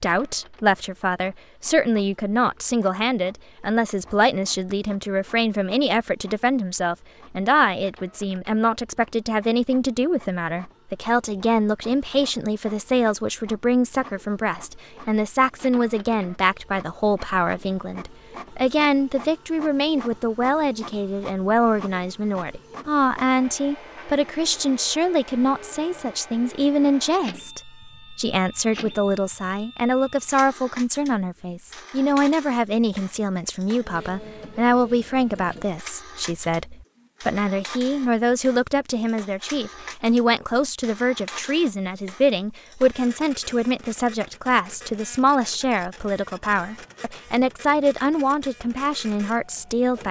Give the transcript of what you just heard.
Doubt? Laughed her father. Certainly you could not, single-handed, unless his politeness should lead him to refrain from any effort to defend himself, and I, it would seem, am not expected to have anything to do with the matter. The Celt again looked impatiently for the sails which were to bring succor from Brest, and the Saxon was again backed by the whole power of England. Again, the victory remained with the well-educated and well-organized minority. Ah, Auntie, but a Christian surely could not say such things even in jest, she answered with a little sigh and a look of sorrowful concern on her face. You know I never have any concealments from you, Papa, and I will be frank about this, she said. But neither he nor those who looked up to him as their chief, and who went close to the verge of treason at his bidding, would consent to admit the subject class to the smallest share of political power. An excited, unwanted compassion in hearts steeled by